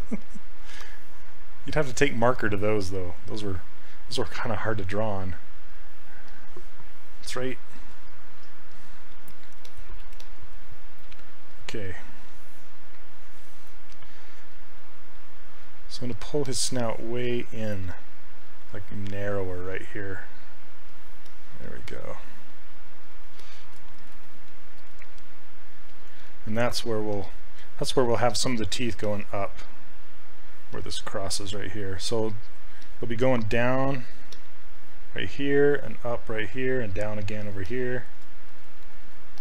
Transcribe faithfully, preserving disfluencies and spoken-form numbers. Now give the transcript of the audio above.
You'd have to take marker to those though. Those were those were kind of hard to draw on. That's right. Okay. So I'm going to pull his snout way in, like narrower right here. There we go. And that's where we'll that's where we'll have some of the teeth going up, where this crosses right here. So they'll be going down right here and up right here and down again over here.